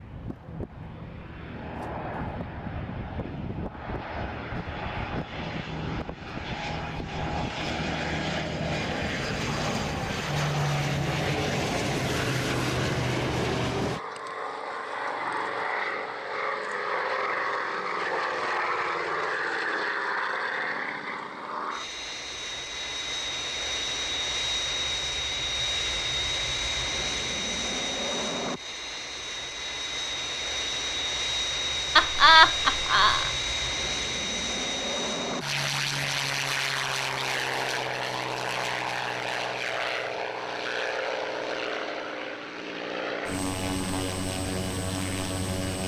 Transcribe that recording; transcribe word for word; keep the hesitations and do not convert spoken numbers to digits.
(no speech)